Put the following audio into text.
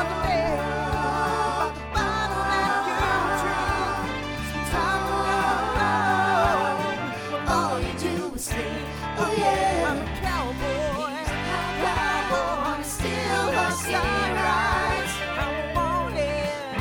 (no speech)